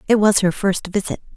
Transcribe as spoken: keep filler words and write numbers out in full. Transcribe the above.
It was her first visit.